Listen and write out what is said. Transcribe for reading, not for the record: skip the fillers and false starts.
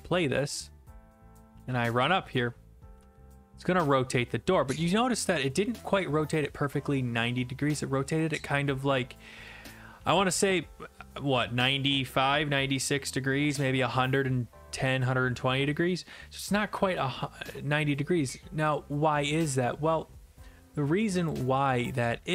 play this and I run up here, it's going to rotate the door. But you notice that it didn't quite rotate it perfectly 90 degrees. It rotated it kind of like, I want to say, what, 95, 96 degrees, maybe 110, 120 degrees. So it's not quite 90 degrees. Now, why is that? Well, the reason why that